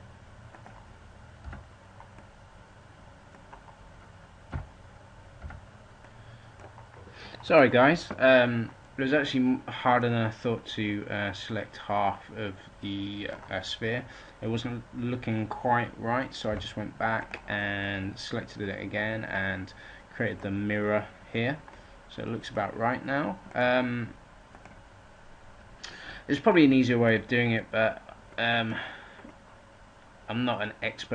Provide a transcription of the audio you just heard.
Sorry guys, it was actually harder than I thought to select half of the sphere. It wasn't looking quite right, so I just went back and selected it again and created the mirror here. So it looks about right now. There's probably an easier way of doing it, but I'm not an expert